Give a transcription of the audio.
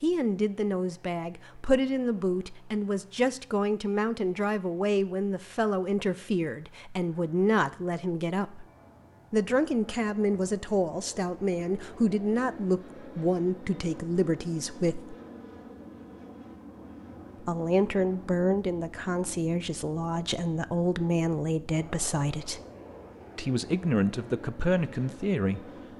He undid the nose bag, put it in the boot, and was just going to mount and drive away when the fellow interfered, and would not let him get up. The drunken cabman was a tall, stout man who did not look one to take liberties with. A lantern burned in the concierge's lodge, and the old man lay dead beside it. He was ignorant of the Copernican theory,